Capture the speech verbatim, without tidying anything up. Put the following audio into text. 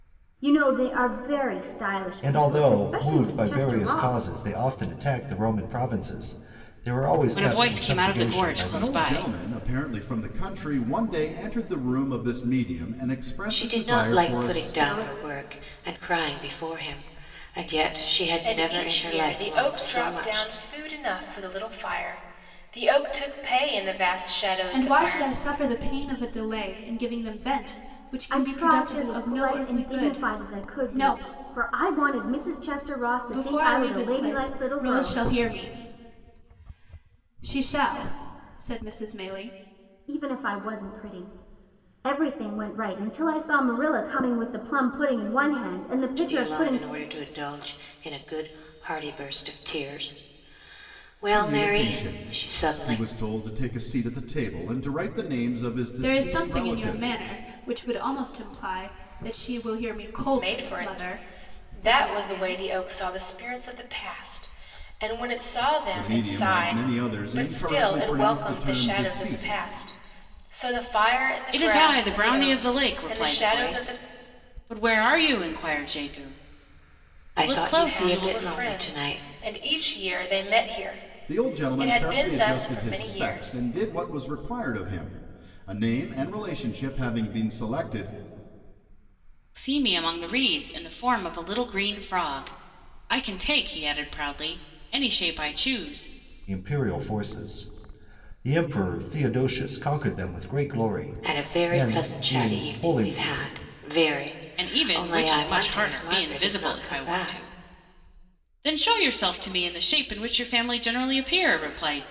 You know, they are very stylish people, and although, moved by various causes, they often attacked the Roman provinces, they were always when a voice came out of the gorge close by. An old gentleman, apparently from the country, one day entered the room of this medium and expressed she did not like putting down her work and crying before him, and yet she had and never in her year, life the oaks so dropped much. down food enough for the little fire. The oak took pay in the vast shadows. And why should I suffer the pain of a delay in giving them vent, which can I be productive of no earthly good? As I could no, here, for I wanted Missus Chester Ross to Before think I, I was a ladylike little girl. Rilla shall hear me. She shall, said Missus Maylie. Even if I wasn't pretty. Everything went right until I saw Marilla coming with the plum pudding in one hand and the pitcher of pudding in order to indulge in a good hearty burst of tears. Well, Mary, she suddenly he was told to take a seat at the table and to write the names of his deceased relatives. There is something relatives. in your manner which would almost imply that she will hear me cold, Made for mother. It. That was the way the oak saw the spirits of the past. And when it saw them, the it sighed, like many others, but still it welcomed the, the shadows deceased. of the past. So the fire and the It is I, the brownie of the lake, replied the, shadows the voice. Of the... But where are you, inquired Jacob. I Look thought close, you'd be a bit lonely tonight. And each year they met here. The old gentleman carefully adjusted his specs and did what was required of him. A name and relationship having been selected. See me among the reeds in the form of a little green frog. I can take, he added proudly, any shape I choose. Imperial forces. The Emperor Theodosius conquered them with great glory. And a very and pleasant chatty evening we've had. Very. And even, Only which I is much harder, being invisible if I want to. Then show yourself to me in the shape in which your family generally appear, replied